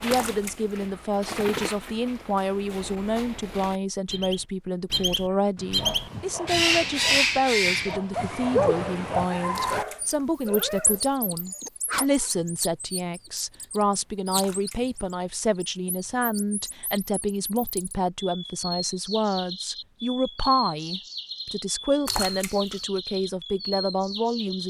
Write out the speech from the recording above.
The evidence given in the first stages of the inquiry was all known to Bryce and to most people in the court already. Isn't there a register of burials within the cathedral, he inquired. Some book in which they're put down? Listen, said T.X., grasping an ivory paper knife savagely in his hand and tapping his blotting pad to emphasize his words. You're a pie. Took his quill pen and pointed to a case of big leather-bound volumes